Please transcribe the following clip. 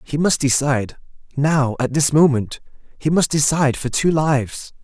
He must decide. Now, at this moment, he must decide for 2 lives.